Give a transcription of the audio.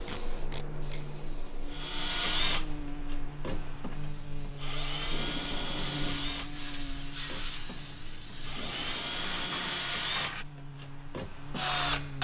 (no speech)